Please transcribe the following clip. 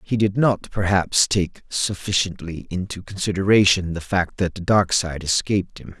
He did not, perhaps, take sufficiently into consideration the fact that the dark side escaped him.